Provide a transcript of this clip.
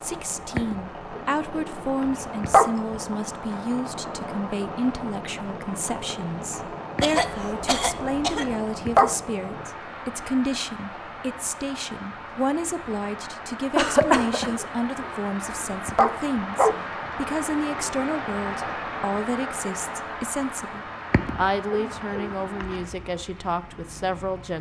16. Outward forms and symbols must be used to convey intellectual conceptions. Therefore, to explain the reality of the spirit, its condition, its station, one is obliged to give explanations under the forms of sensible things, because in the external world, all that exists is sensible. Idly turning over music as she talked with several gentlemen.